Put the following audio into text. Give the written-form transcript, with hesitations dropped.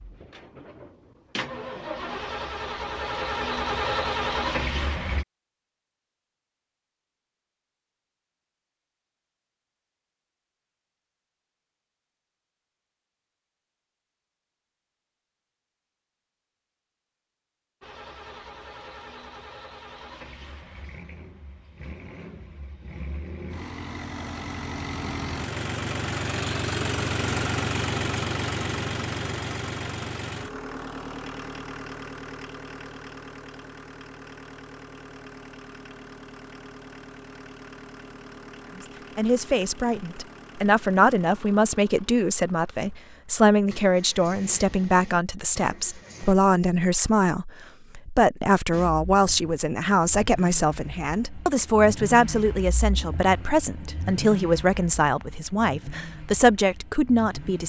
And his face brightened. "Enough or not enough, we must make it do," said Matvey, slamming the carriage door and stepping back onto the steps. Roland and her smile. "But, after all, while she was in the house, I kept myself in hand." This forest was absolutely essential, but at present, until he was reconciled with his wife, the subject could not be discussed.